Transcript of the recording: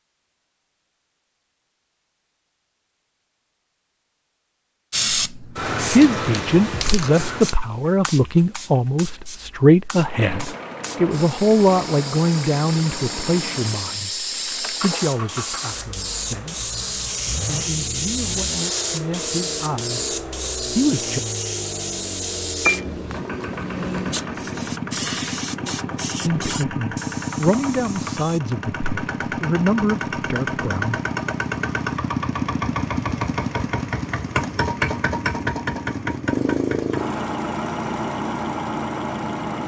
His agent possessed the power of looking almost straight ahead. It was a whole lot like going down into a glacier mine, the geologist afterwards said. And in view of what met his eyes, he was just intently. Running down the sides of the pit were a number of dark brown